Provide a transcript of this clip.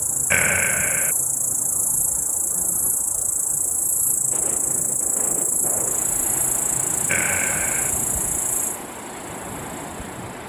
(no speech)